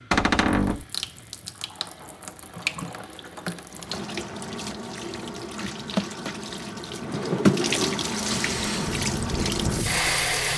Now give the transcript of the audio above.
(no speech)